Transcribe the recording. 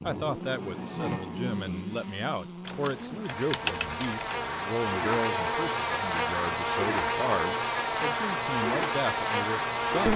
I thought that would settle Jim and let me out, for it's no joke living deep, rolling barrels and purses 100 yards or so to the cars, so Jim came right back at me with, "Son,